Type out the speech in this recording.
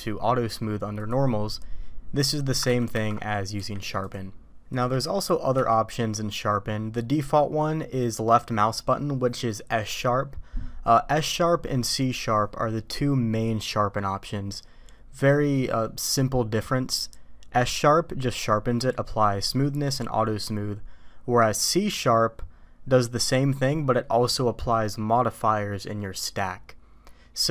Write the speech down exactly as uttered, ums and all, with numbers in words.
to auto smooth under normals, this is the same thing as using sharpen. Now there's also other options in sharpen. The default one is left mouse button, which is S sharp. Uh, S sharp and C sharp are the two main sharpen options. Very uh, simple difference. S sharp just sharpens it, applies smoothness and auto smooth, whereas C sharp does the same thing, but it also applies modifiers in your stack.